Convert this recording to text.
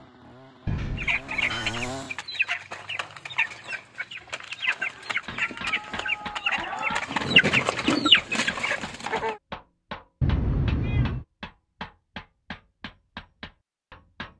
(no speech)